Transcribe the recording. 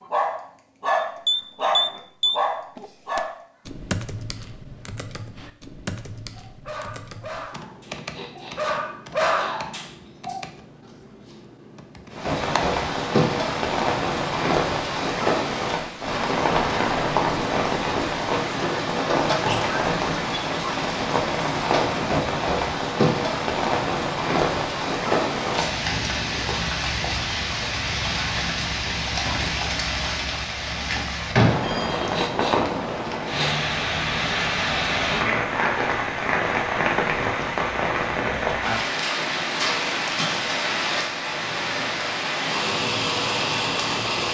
(no speech)